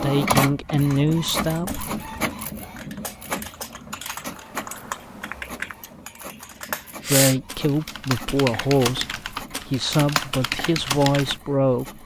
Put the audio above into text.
taking a new step. Ray killed before a horse. He sobbed, but his voice broke